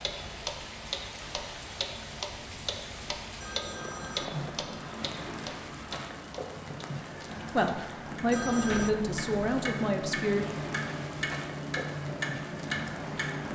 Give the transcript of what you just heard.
Well, I've come to England to soar out of my obscurity.